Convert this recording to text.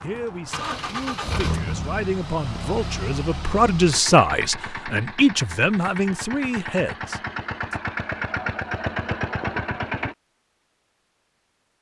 Here we saw huge figures riding upon vultures of a prodigious size, and each of them having 3 heads.